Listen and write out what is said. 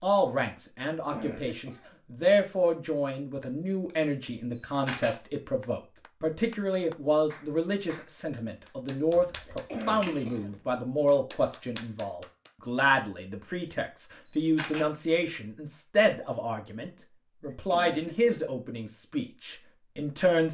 All ranks and occupations therefore joined with a new energy in the contest it provoked. Particularly was the religious sentiment of the North profoundly moved by the moral question involved. Gladly the pretext to use denunciation instead of argument replied in his opening speech. In turn